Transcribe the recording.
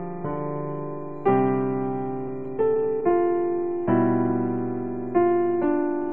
(no speech)